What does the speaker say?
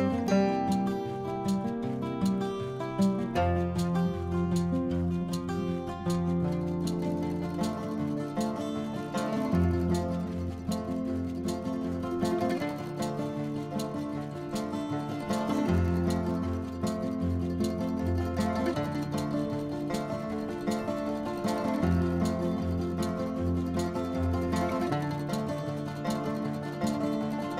(no speech)